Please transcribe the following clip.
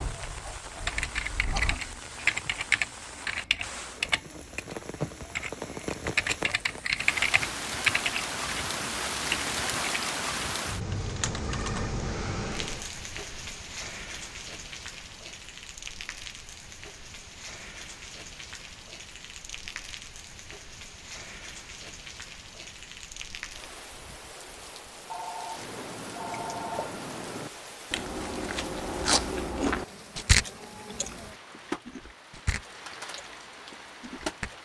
(no speech)